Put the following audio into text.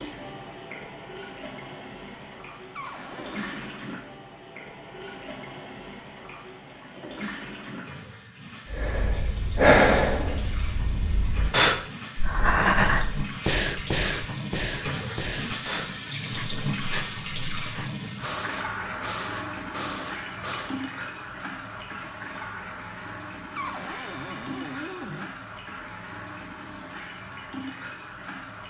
(no speech)